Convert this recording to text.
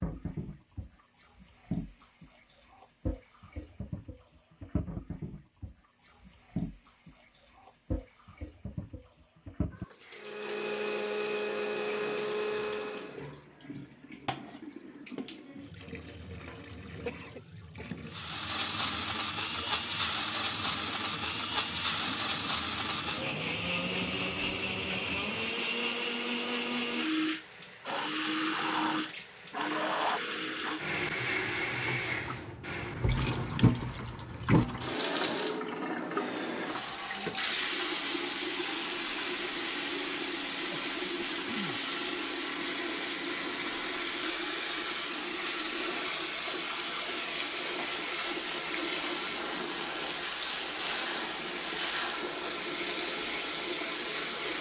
(no speech)